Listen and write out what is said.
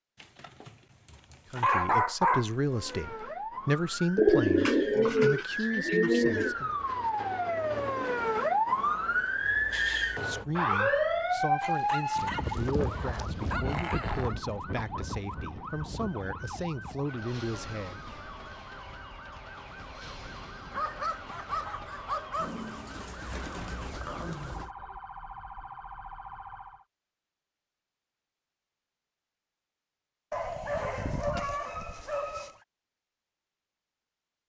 country except as real estate. Never seen the plains, and a curious new sense of screaming saw for an instant the lure of grass before he could pull himself back to safety. From somewhere, a saying floated into his head.